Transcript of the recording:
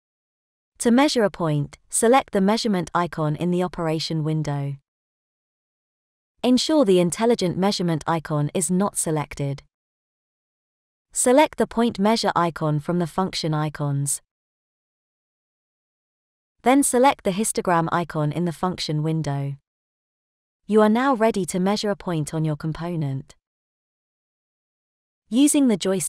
To measure a point, select the measurement icon in the operation window. Ensure the intelligent measurement icon is not selected. Select the point measure icon from the function icons. Then select the histogram icon in the function window. You are now ready to measure a point on your component. Using the joystick